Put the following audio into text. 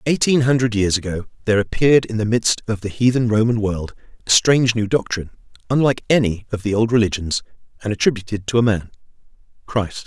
1800 years ago, there appeared in the midst of the heathen Roman world a strange new doctrine, unlike any of the old religions, and attributed to a man, Christ.